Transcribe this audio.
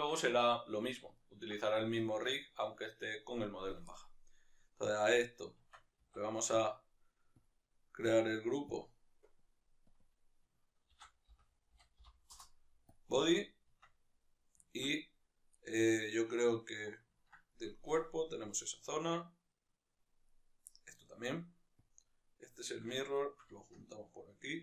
Luego será lo mismo, utilizará el mismo rig aunque esté con el modelo en baja. Entonces a esto le vamos a crear el grupo body y yo creo que del cuerpo tenemos esa zona, esto también, este es el mirror, lo juntamos por aquí